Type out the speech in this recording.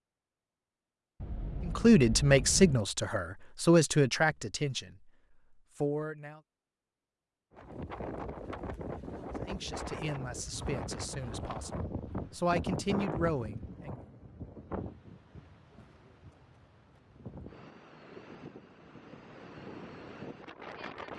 Included to make signals to her so as to attract attention. 4. Now I was anxious to end my suspense as soon as possible, so I continued rowing.